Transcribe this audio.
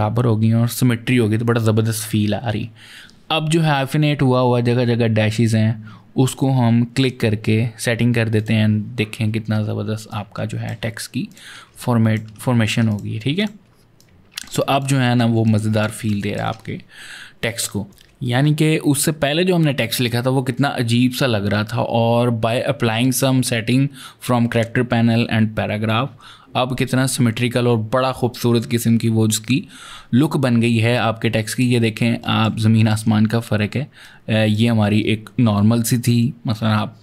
बराबर हो गई और सिमेट्री हो गई तो बड़ा ज़बरदस्त फील आ रही। अब जो हाइफिनेट हुआ जगह जगह डैशेस हैं उसको हम क्लिक करके सेटिंग कर देते हैं। देखें कितना ज़बरदस्त आपका जो है टेक्स्ट की फॉर्मेशन होगी। ठीक है, सो अब जो है ना वो मज़ेदार फील दे रहा है आपके टेक्स्ट को। यानी कि उससे पहले जो हमने टेक्स्ट लिखा था वो कितना अजीब सा लग रहा था, और by applying some setting from character panel and paragraph अब कितना सिमेट्रिकल और बड़ा खूबसूरत किस्म की वो जिसकी लुक बन गई है आपके टेक्स्ट की। ये देखें आप, ज़मीन आसमान का फ़र्क है। ये हमारी एक नॉर्मल सी थी, मसलन आप